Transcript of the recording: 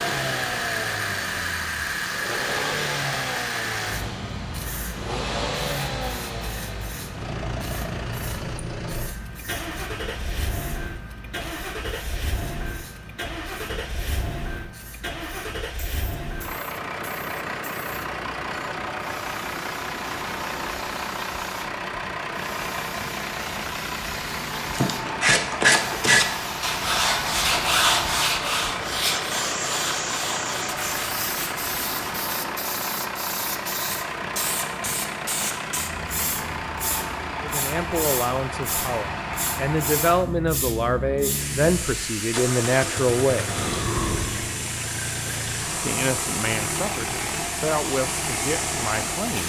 Allowance of power, and the development of the larvae then proceeded in the natural way. The innocent man suffered. Thou wilt forget my claim,